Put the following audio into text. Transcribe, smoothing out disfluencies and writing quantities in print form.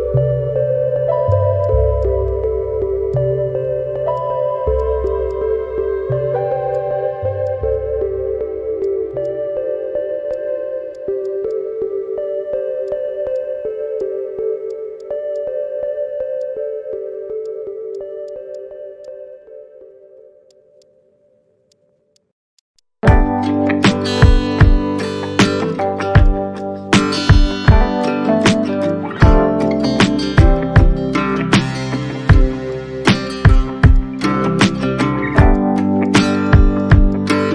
(no speech)